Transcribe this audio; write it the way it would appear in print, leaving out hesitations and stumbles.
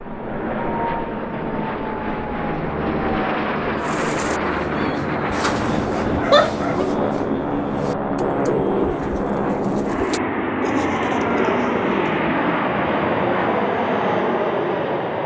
(no speech)